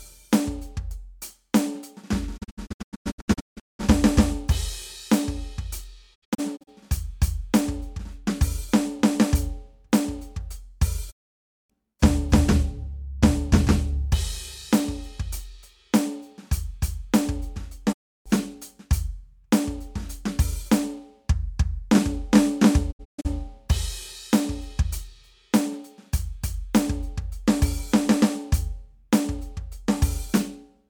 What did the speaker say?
(no speech)